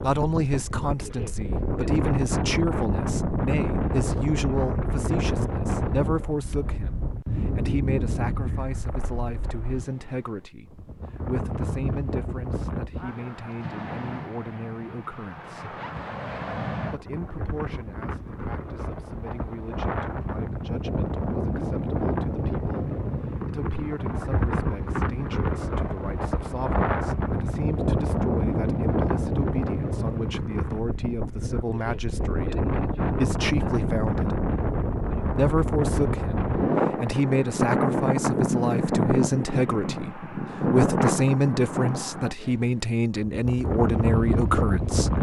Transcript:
Not only his constancy, but even his cheerfulness, nay, his usual facetiousness, never forsook him, and he made a sacrifice of his life to his integrity, with the same indifference that he maintained in any ordinary occurrence. But in proportion as the practice of submitting religion to private judgment was acceptable to the people, it appeared in some respects dangerous to the rights of sovereigns, and seemed to destroy that implicit obedience on which the authority of the civil magistrate is chiefly founded. Never forsook him, and he made a sacrifice of his life to his integrity, with the same indifference that he maintained in any ordinary occurrence.